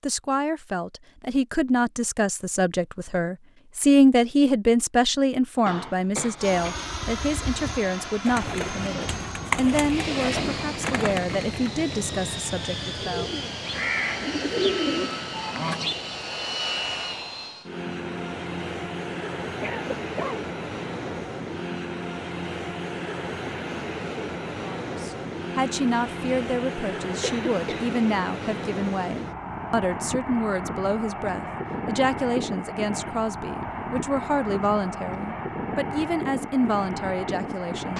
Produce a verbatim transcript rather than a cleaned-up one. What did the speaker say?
The squire felt that he could not discuss the subject with her, seeing that he had been specially informed by Missus Dale that his interference would not be permitted, and then he was perhaps aware that if he did discuss the subject with Belle, had she not feared their reproaches, she would, even now, have given way. Uttered certain words below his breath, ejaculations against Crosbie, which were hardly voluntary. But even as involuntary ejaculations,